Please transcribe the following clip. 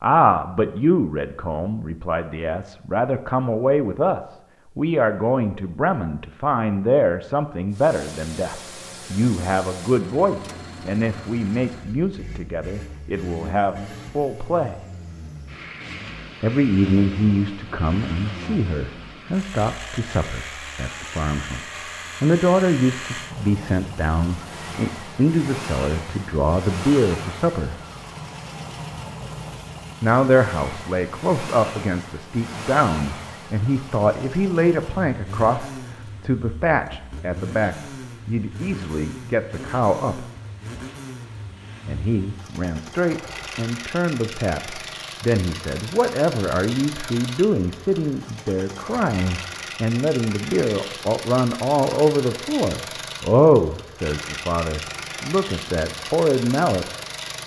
"Ah, but you, Redcomb," replied the ass, "rather come away with us. We are going to Bremen to find there something better than death. You have a good voice, and if we make music together, it will have full play." Every evening he used to come and see her, and stop to supper at the farmhouse. And the daughter used to be sent down into the cellar to draw the beer for supper. Now their house lay close up against a steep down, and he thought if he laid a plank across to the thatch at the back, he'd easily get the cow up. And he ran straight and turned the tap. Then he said, "Whatever are you two doing, sitting there crying and letting the beer run all over the floor?" "Oh," says the father, "look at that horrid mallet.